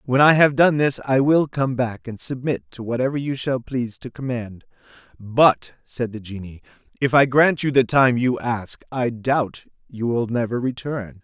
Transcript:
When I have done this, I will come back and submit to whatever you shall please to command. But, said the genie, if I grant you the time you ask, I doubt you will never return.